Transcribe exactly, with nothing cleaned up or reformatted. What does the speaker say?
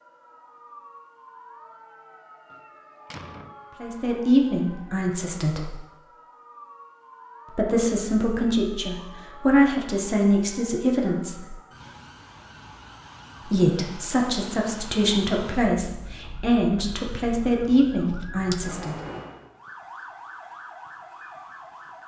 Place that evening, I insisted. But this is simple conjecture. What I have to say next is evidence. Yet such a substitution took place, and took place that evening, I insisted.